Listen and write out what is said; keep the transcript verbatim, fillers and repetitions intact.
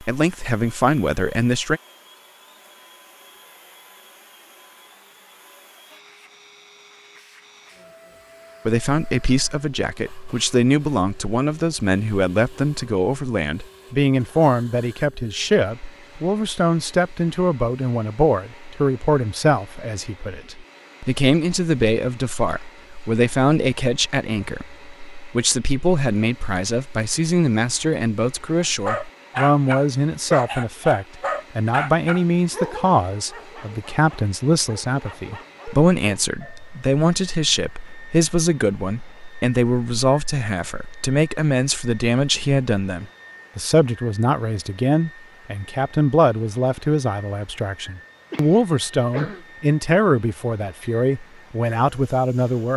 at length having fine weather and the strength. Where they found a piece of a jacket, which they knew belonged to one of those men who had left them to go overland. Being informed that he kept his ship, Wolverstone stepped into a boat and went aboard, to report himself, as he put it. They came into the Bay of Dhofar, where they found a ketch at anchor, which the people had made prize of by seizing the master and boat's crew ashore. Rum was in itself an effect, and not by any means the cause, of the captain's listless apathy. Bowen answered, they wanted his ship. His was a good one, and they were resolved to have her, to make amends for the damage he had done them. The subject was not raised again, and Captain Blood was left to his idle abstraction. Wolverstone, in terror before that fury, went out without another word.